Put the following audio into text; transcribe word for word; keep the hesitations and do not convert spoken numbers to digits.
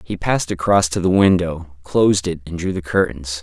He passed across to the window, closed it, and drew the curtains.